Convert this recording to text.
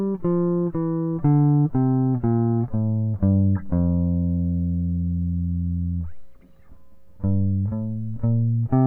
(no speech)